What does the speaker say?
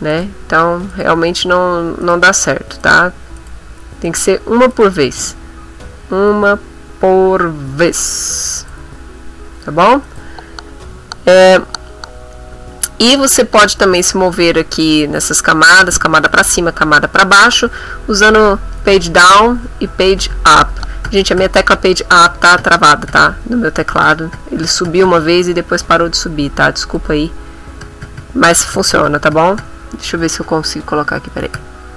né? Então, realmente não dá certo, tá? Tem que ser uma por vez. Uma por vez. Tá bom? E você pode também se mover aqui nessas camadas, camada para cima, camada para baixo, usando page down e page up. Gente, a minha tecla page up tá travada, tá? No meu teclado. Ele subiu uma vez e depois parou de subir, tá? Desculpa aí. Mas funciona, tá bom? Deixa eu ver se eu consigo colocar aqui, peraí.